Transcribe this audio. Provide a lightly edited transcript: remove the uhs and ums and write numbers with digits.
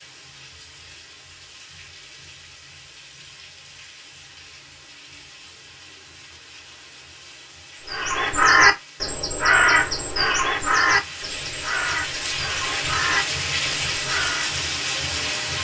(no speech)